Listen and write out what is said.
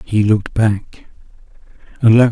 He looked back and left